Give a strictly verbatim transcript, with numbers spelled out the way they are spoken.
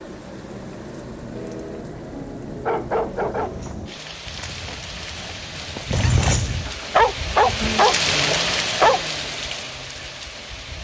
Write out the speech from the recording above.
(no speech)